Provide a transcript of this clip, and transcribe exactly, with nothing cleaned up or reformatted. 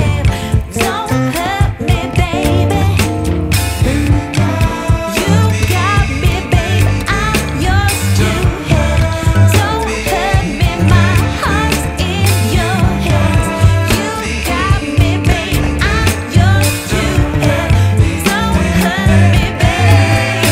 (no speech)